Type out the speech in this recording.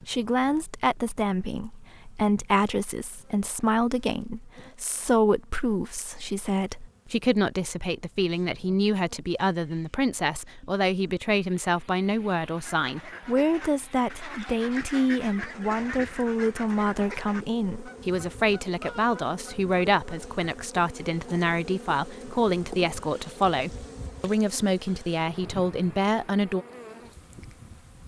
She glanced at the stamping and addresses and smiled again. "So it proves," she said. She could not dissipate the feeling that he knew her to be other than the princess, although he betrayed himself by no word or sign. "Where does that dainty and wonderful little mother come in?" He was afraid to look at Baldos, who rode up as Quinnox started into the narrow defile, calling to the escort to follow. A ring of smoke into the air, he told in bare, unadorned